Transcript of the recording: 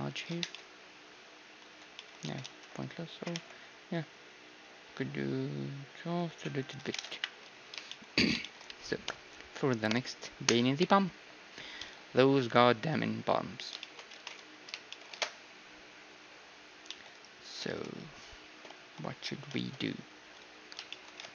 large here. No, pointless. So yeah, could do just a little bit. So for the next Banity bomb, those goddamn bombs. So what should we do?